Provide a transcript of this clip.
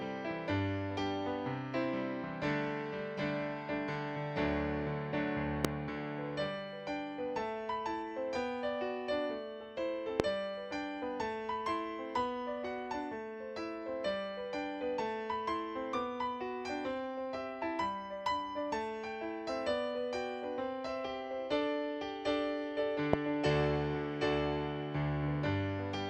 (no speech)